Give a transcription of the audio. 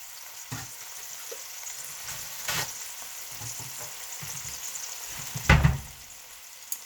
(no speech)